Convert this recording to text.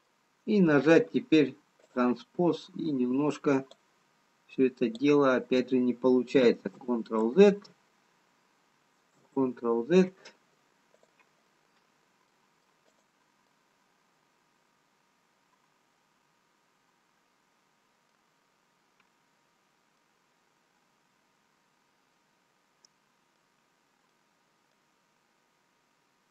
И нажать теперь транспоз, и немножко все это дело опять же не получается. Ctrl-Z, Ctrl-Z.